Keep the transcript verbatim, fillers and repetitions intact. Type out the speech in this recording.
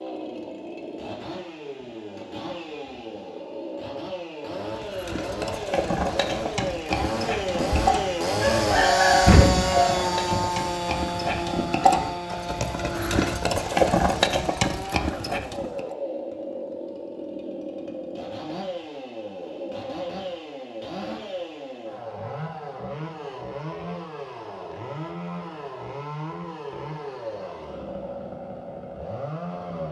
(no speech)